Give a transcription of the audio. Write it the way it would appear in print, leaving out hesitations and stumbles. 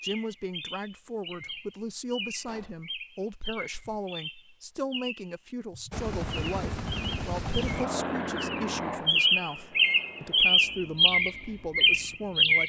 Jim was being dragged forward, with Lucille beside him, old Parrish following, still making a futile struggle for life, while pitiful screeches issued from his mouth, to pass through the mob of people that was swarming like